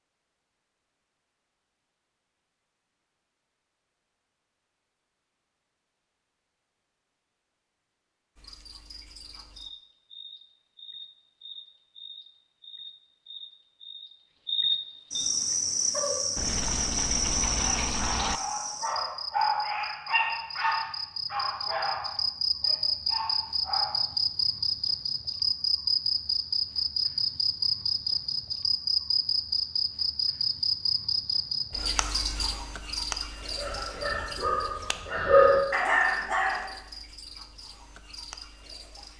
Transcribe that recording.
(no speech)